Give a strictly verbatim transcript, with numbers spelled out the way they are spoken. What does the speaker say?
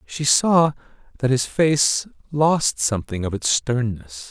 She saw that his face lost something of its sternness.